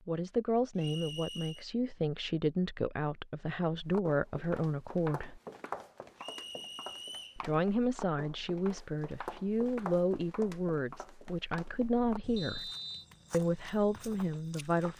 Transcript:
What is the girl's name, and what makes you think she didn't go out of the house door of her own accord? Drawing him aside, she whispered a few low, eager words which I could not hear, and withheld from him the vital